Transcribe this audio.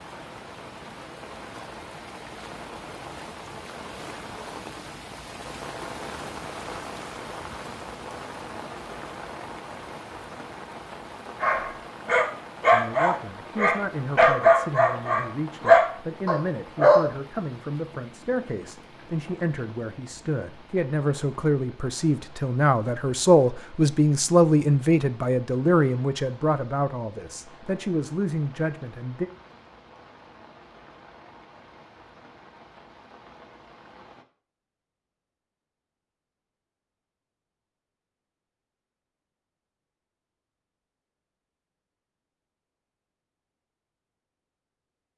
He was not in her private sitting room when he reached it, but in a minute he heard her coming from the front staircase, and she entered where he stood. He had never so clearly perceived till now that her soul was being slowly invaded by a delirium which had brought about all this, that she was losing judgment and